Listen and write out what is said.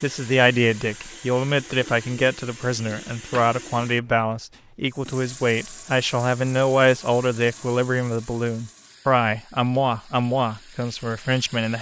This is the idea, Dick. You'll admit that if I can get to the prisoner and throw out a quantity of ballast equal to his weight, I shall have in no wise altered the equilibrium of the balloon. Cry, à moi, comes from a Frenchman in the